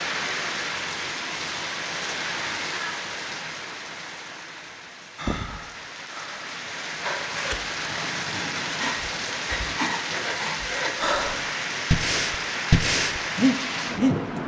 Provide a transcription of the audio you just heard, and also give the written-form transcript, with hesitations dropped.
(no speech)